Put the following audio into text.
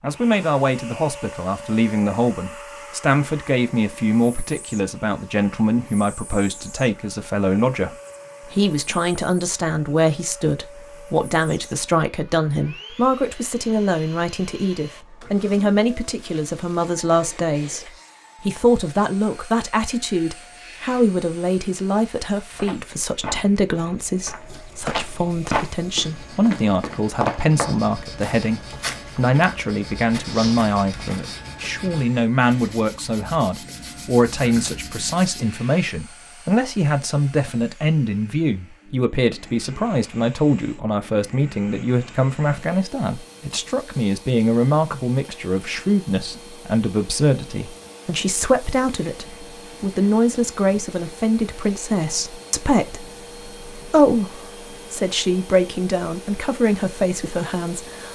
As we made our way to the hospital after leaving the Holborn, Stamford gave me a few more particulars about the gentleman whom I proposed to take as a fellow lodger. He was trying to understand where he stood, what damage the strike had done him. Margaret was sitting alone writing to Edith and giving her many particulars of her mother's last days. He thought of that look, that attitude, how he would have laid his life at her feet for such tender glances, such fond detention. One of the articles had a pencil mark at the heading, and I naturally began to run my eye through it. Surely no man would work so hard, or attain such precise information, unless he had some definite end in view. You appeared to be surprised when I told you on our first meeting that you had come from Afghanistan. It struck me as being a remarkable mixture of shrewdness and of absurdity. And she swept out of it, with the noiseless grace of an offended princess. Respect. "Oh," said she, breaking down and covering her face with her hands,